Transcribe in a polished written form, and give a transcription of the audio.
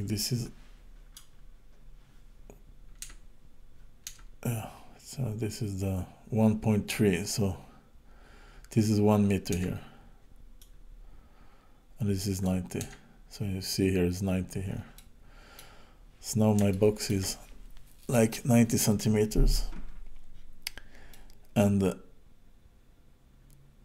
This is so this is the 1.3, so this is 1 meter here, and this is 90. So you see here is 90 here. So now my box is like 90 centimeters, and